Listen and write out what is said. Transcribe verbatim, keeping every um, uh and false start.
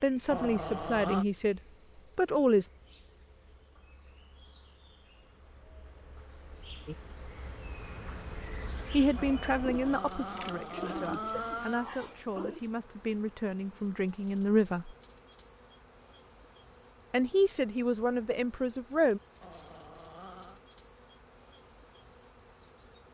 Then suddenly subsiding, he said, "But all is He had been travelling in the opposite direction to us, and I felt sure that he must have been returning from drinking in the river." "And he said he was one of the emperors of Rome."